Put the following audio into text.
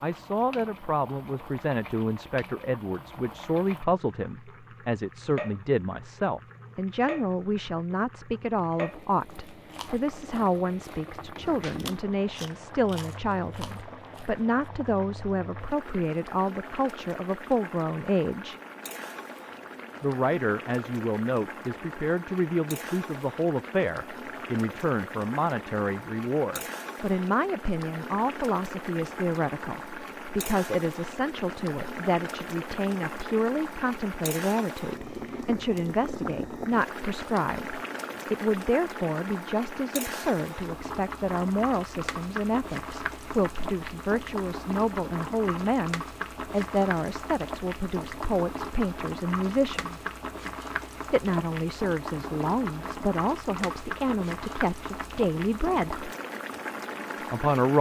I saw that a problem was presented to Inspector Edwards which sorely puzzled him, as it certainly did myself. In general, we shall not speak at all of ought, for this is how one speaks to children and to nations still in their childhood, but not to those who have appropriated all the culture of a full-grown age. The writer, as you will note, is prepared to reveal the truth of the whole affair in return for a monetary reward. But in my opinion, all philosophy is theoretical, because it is essential to it that it should retain a purely contemplative attitude, and should investigate, not prescribe. It would therefore be just as absurd to expect that our moral systems and ethics will produce virtuous, noble, and holy men, as that our aesthetics will produce poets, painters, and musicians. It not only serves as loans, but also helps the animal to catch its daily bread. Upon a